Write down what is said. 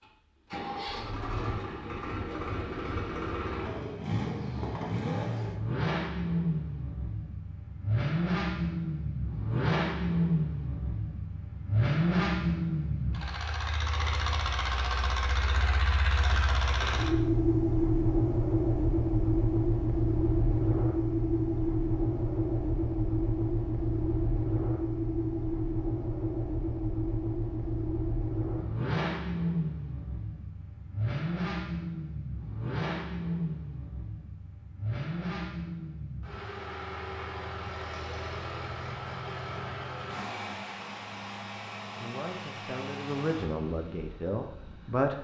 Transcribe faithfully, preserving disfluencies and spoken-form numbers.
It might have sounded original, Ludgate Hill, but